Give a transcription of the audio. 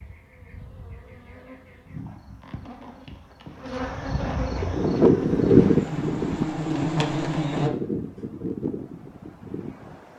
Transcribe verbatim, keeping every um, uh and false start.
(no speech)